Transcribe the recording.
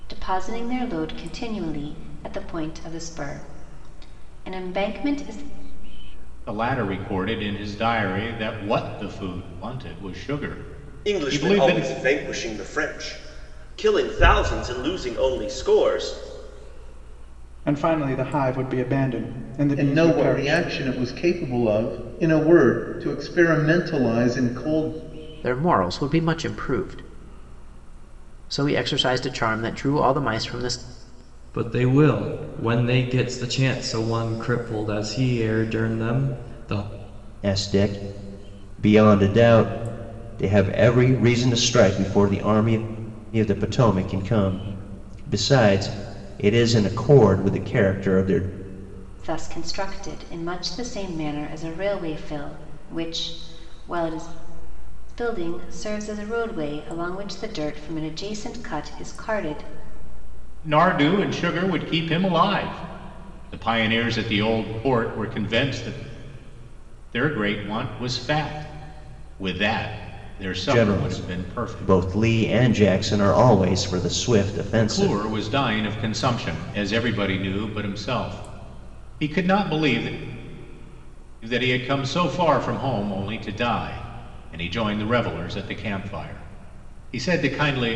depositing their load continually at the point of the spur. An embankment is... The latter recorded in his diary that what the food wanted was sugar. Englishmen always vanquishing the French, killing thousands and losing only scores. And finally the hive would be abandoned, and know what reaction it was capable of, in a word, to experimentalize in cold... Their morals would be much improved. So he exercised a charm that drew all the mice from this... But they will, when they gets the chance, so one crippled as he ere during them, the... Yes, Dick. Beyond a doubt, they have every reason to strike before the Army of the Potomac can come. Besides, it is in accord with the character of their... Thus constructed in much the same manner as a railway fill, which, while it is building, serves as a roadway along which the dirt from an adjacent cut is carted. Nardoo and sugar would keep him alive. The pioneers at the old port were convinced that their great want was fat. With that, their supper would have been perfect. Both Lee and Jackson are always for the swift offensive. McClure was dying of consumption, as everybody knew but himself. He could not believe that he had come so far from home only to die, and he joined the revelers at the campfire. He said to kindly